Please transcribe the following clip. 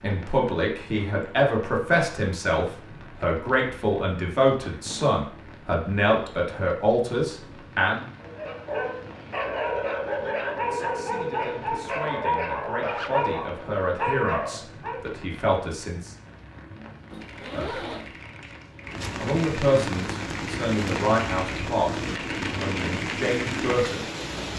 In public, he had ever professed himself her grateful and devoted son, had knelt at her altars, and succeeded in persuading the great body of her adherents that he felt a sense. Among the persons concerning the Rye House plot, James Burton